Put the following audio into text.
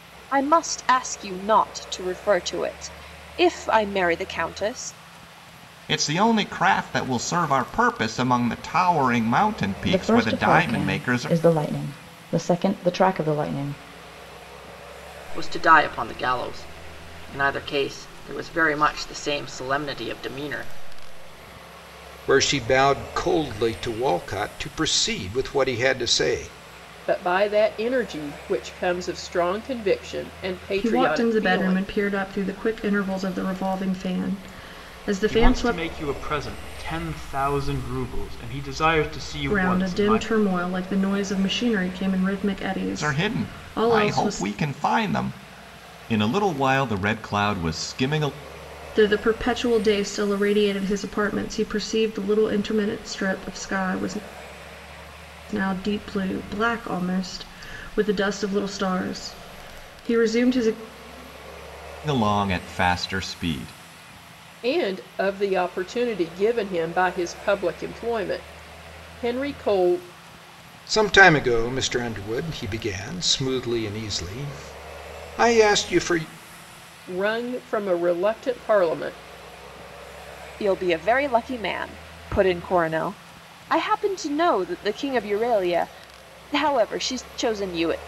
I must ask you not to refer to it. If I marry the Countess... It's the only craft that will serve our purpose among the towering mountain peaks where the diamond makers are... is the lightning. The second, the track of the lightning. Was to die upon the gallows. In either case, there was very much the same solemnity of demeanor. Where she bowed coldly to Walcott to proceed with what he had to say. But by that energy which comes of strong conviction and patriotic feeling... He walked into the bedroom and peered up through the quick intervals of the revolving fan. As the fan swept... He wants to make you a present, 10,000 rubles, and he desires to see you around a dim turmoil like the noise of machinery came in rhythmic eddies. They're hidden. I hope we can find them. In a little while the red cloud was skimming Though the perpetual day still irradiated his apartments, he perceived the little intermittent strip of sky was now deep blue, black almost, with the dust of little stars. He resumed his along at faster speed. And of the opportunity given him by his public employment, Henry Cole... Some time ago, Mr. Underwood, he began, smoothly and easily, I asked you for... Wrung from a reluctant Parliament. You'll be a very lucky man, put in Coronel. I happen to know that the King of Euralia... However, she's chosen you